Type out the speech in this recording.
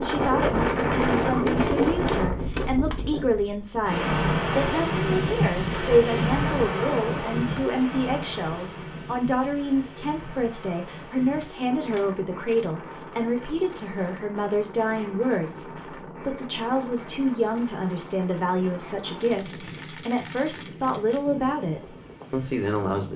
She thought it might contain something to amuse her, and looked eagerly inside, but nothing was there save a handful of wool and 2 empty eggshells. On Dotterine's 10th birthday her nurse handed her over the cradle, and repeated to her her mother's dying words, but the child was too young to understand the value of such a gift, and at first thought little about it. Pregnancy then allows the